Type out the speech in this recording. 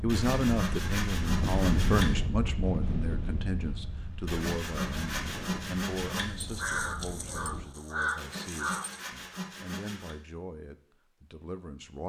It was not enough that England and Holland furnished much more than their contingents to the war by land, and bore unassisted the whole charge of the war by sea. And then by joy at the deliverance wrought